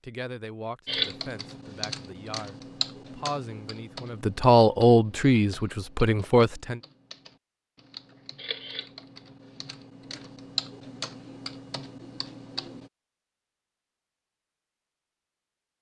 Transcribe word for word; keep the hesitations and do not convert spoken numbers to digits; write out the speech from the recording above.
Together they walked to the fence at the back of the yard, pausing beneath one of the tall old trees which was putting forth ten-